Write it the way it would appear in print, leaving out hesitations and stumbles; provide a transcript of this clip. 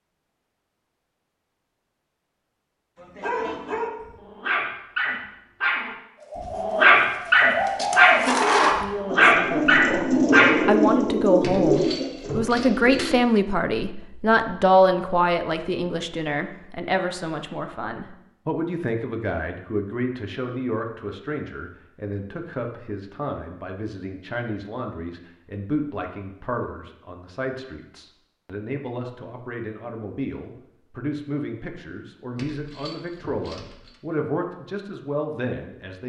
I wanted to go home. It was like a great family party, not dull and quiet like the English dinner, and ever so much more fun. What would you think of a guide who agreed to show New York to a stranger and then took up his time by visiting Chinese laundries and bootblacking parlors on the side streets that enable us to operate an automobile, produce moving pictures, or music on the Victrola would have worked just as well then as they